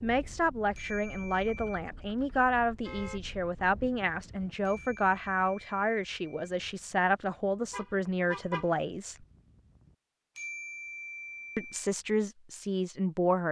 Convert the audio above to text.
Meg stopped lecturing and lighted the lamp. Amy got out of the easy chair without being asked, and Jo forgot how tired she was as she sat up to hold the slippers nearer to the blaze. Her sisters seized and bore her